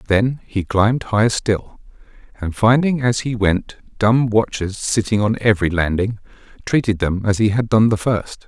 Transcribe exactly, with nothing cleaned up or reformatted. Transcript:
Then he climbed higher still, and finding as he went dumb watchers sitting on every landing, treated them as he had done the first.